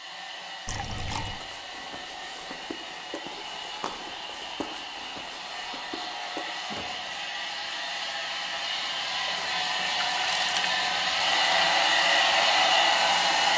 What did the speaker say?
(no speech)